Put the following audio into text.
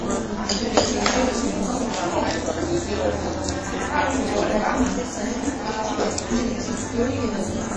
(no speech)